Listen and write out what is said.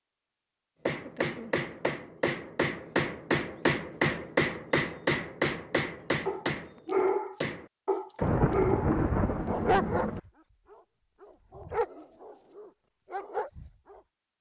(no speech)